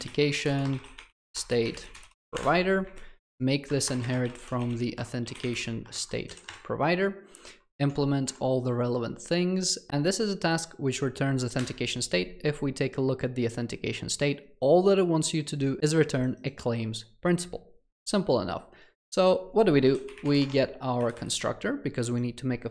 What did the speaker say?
authentication state provider, make this inherit from the authentication state provider, implement all the relevant things, and this is a task which returns authentication state. If we take a look at the authentication state, all that it wants you to do is return a claims principal. Simple enough. So what do? We get our constructor because we need to make a